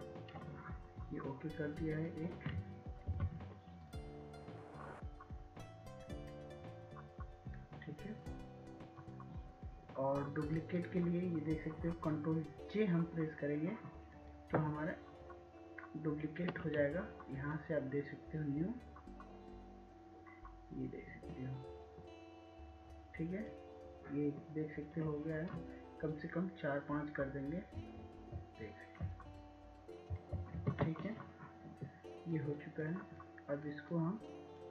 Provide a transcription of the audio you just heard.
ये ओके कर दिया है एक। ठीक है, और डुप्लीकेट के लिए ये देख सकते हो Ctrl+J हम प्रेस करेंगे तो हमारा डुप्लीकेट हो जाएगा। यहाँ से आप देख सकते हो न्यू, ये देख सकते हो। ठीक है, ये देख सकते हो गया है। कम से कम 4-5 कर देंगे, देख सकते हो। ठीक है, ये हो चुका है। अब इसको हम